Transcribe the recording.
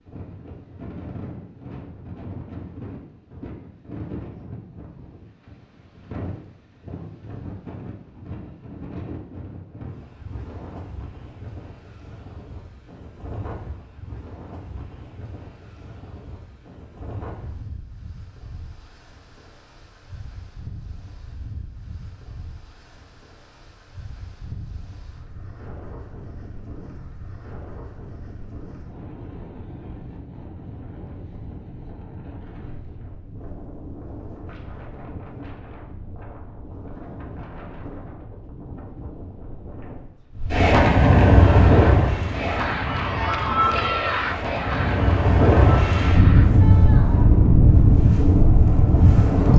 (no speech)